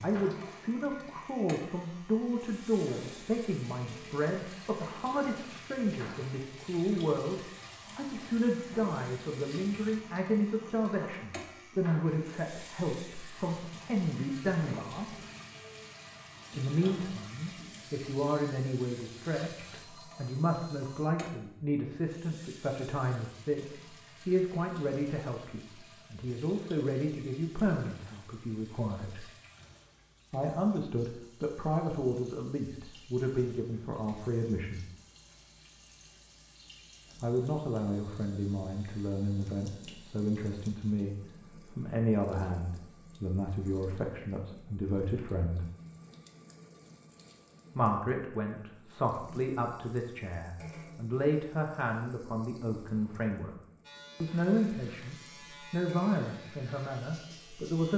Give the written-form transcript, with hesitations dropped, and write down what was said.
I would sooner crawl from door to door, begging my bread of the hardest strangers in this cruel world. I would sooner die from the lingering agonies of starvation than I would accept help from Henry Dunbar. In the meantime, if you are in any way distressed, and you must most likely need assistance at such a time as this, he is quite ready to help you, and he is also ready to give you permanent help if you require it." I understood that private orders at least would have been given for our free admission. "I would not allow your friendly mind to learn an event so interesting to me from any other hand than that of your affectionate and devoted friend." Margaret went softly up to this chair and laid her hand upon the oaken framework. There was no impatience, no violence in her manner, but there was a